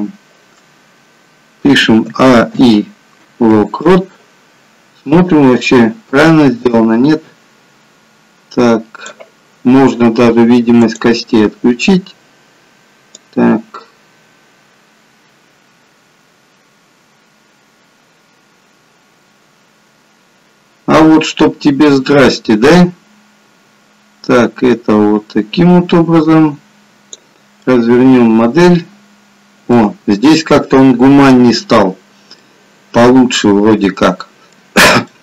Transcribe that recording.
Пишем AI Lockrod. Смотрим, вообще правильно сделано, нет. Так, можно даже видимость костей отключить. Так. А вот чтоб тебе здрасте, да? Так, это вот таким вот образом. Развернем модель. О, здесь как-то он гуманней стал. Получше вроде как.